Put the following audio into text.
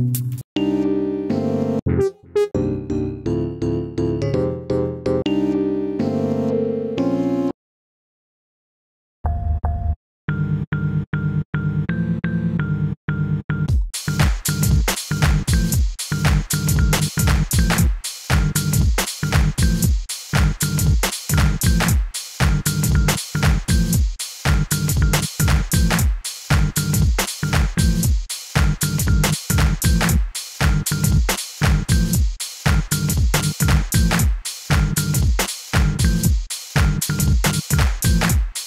(no speech)